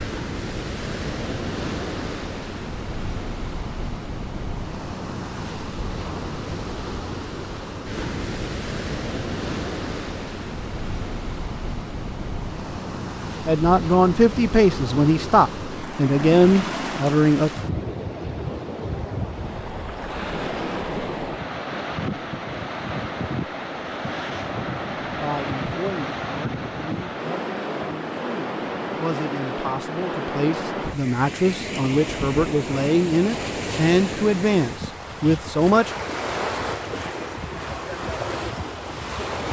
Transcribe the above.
Had not gone 50 paces when he stopped, and again, uttering a was it impossible to place the mattress on which Herbert was laying in it, and to advance with so much